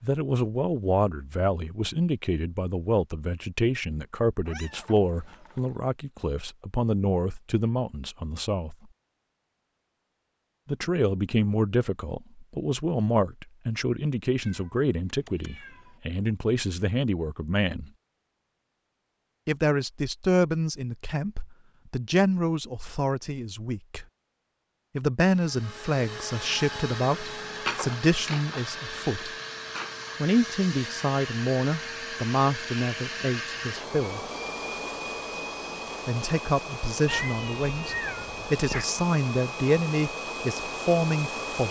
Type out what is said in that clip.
That it was a well-watered valley was indicated by the wealth of vegetation that carpeted its floor from the rocky cliffs upon the north to the mountains on the south. The trail became more difficult but was well marked and showed indications of great antiquity, and in places the handiwork of man. If there is disturbance in the camp, the general's authority is weak. If the banners and flags are shifted about, sedition is afoot. When eating beside a mourner, the master never ate his fill. Then take up a position on the wings. It is a sign that the enemy is forming for